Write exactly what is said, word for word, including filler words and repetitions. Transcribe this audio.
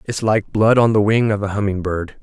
It's like blood on the wing of a hummingbird.